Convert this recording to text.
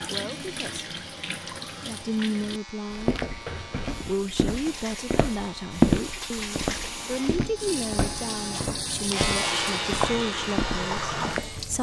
Well detected. Captain Nemo replied. We'll show you better than that, I hope. We're meeting you down in the direction of the storage lockers.